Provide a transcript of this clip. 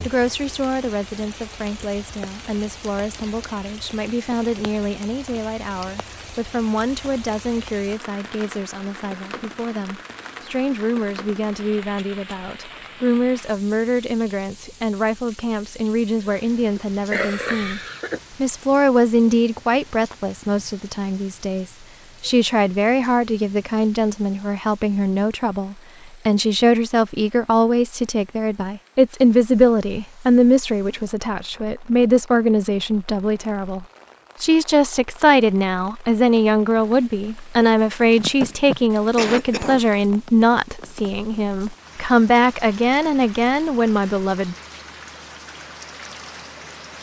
The grocery store, the residence of Frank Blaisdell, and Miss Flora's humble cottage might be found at nearly any daylight hour, with from 1 to a dozen curious-eyed gazers on the sidewalk before them. Strange rumors began to be bandied about, rumors of murdered immigrants and rifled camps in regions where Indians had never been seen. Miss Flora was indeed quite breathless most of the time these days. She tried very hard to give the kind gentlemen who were helping her no trouble, and she showed herself eager always to take their advice. Its invisibility, and the mystery which was attached to it, made this organization doubly terrible. She's just excited now, as any young girl would be, and I'm afraid she's taking a little wicked pleasure in not seeing him come back again and again when my beloved